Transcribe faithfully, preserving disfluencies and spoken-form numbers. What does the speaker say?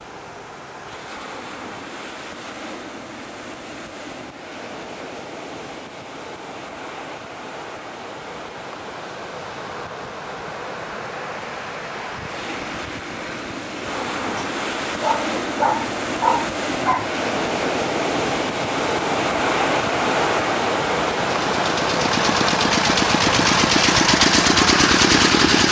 (no speech)